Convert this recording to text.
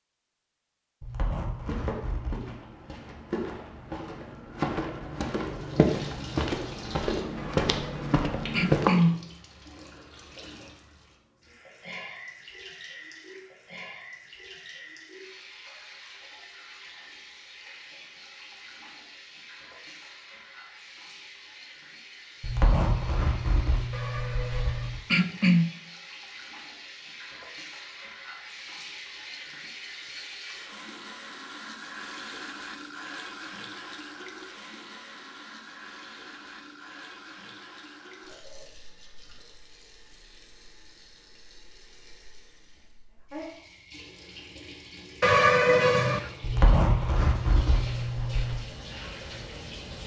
(no speech)